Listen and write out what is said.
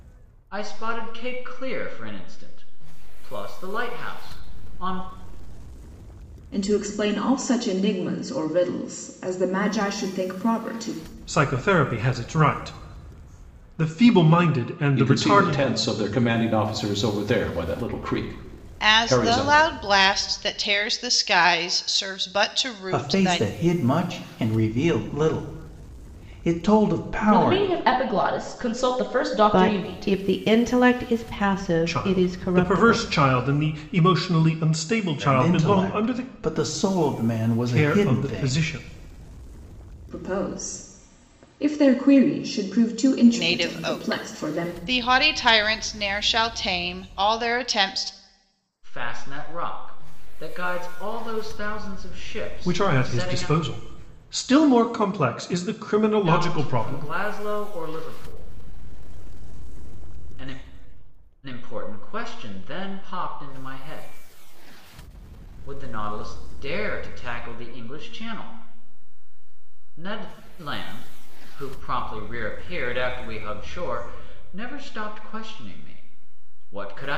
I spotted Cape Clear for an instant, plus the lighthouse, and to explain all such enigmas or riddles as the Magi should think proper to. Psychotherapy has its right. The feeble-minded and the retarded... You can see the tents of their commanding officers over there by that little creek. As the loud blast that tears the skies serves but to root... A face that hid much and revealed little. It told of power... When reading of epiglottis, consult the first doctor you meet. If the intellect is passive, it is corruptible. The perverse child and the emotionally unstable child belong under the... But the soul of the man was a hidden thing. Physician. Propose. If their queries should prove too intricate and complex for them... The haughty tyrants ne'er shall tame all their attempts... Fasten that rock that guides all those thousands of ships... Which are at his disposal. Still more complex is the criminological problem. Glasgow or Liverpool? An important question then popped into my head. Would the Nautilus dare to tackle the English Channel? Ned Land, who promptly reappeared after we hugged shore, never stopped questioning me. What could I